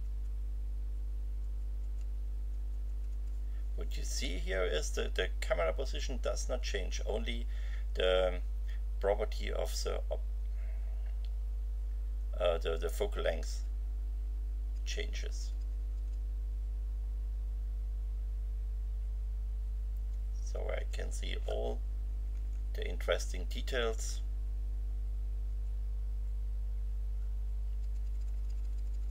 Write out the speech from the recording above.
What you see here is the camera position does not change, only the property of the focal length changes. So I can see all the interesting details.